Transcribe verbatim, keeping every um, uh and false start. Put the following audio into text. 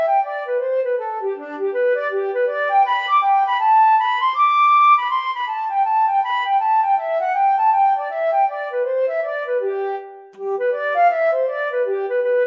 (no speech)